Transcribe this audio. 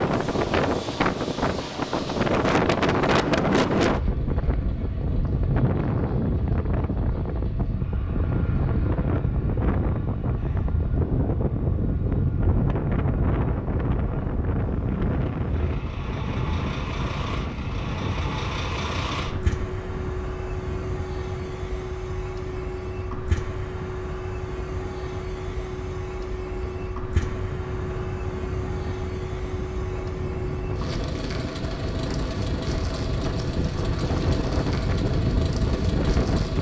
(no speech)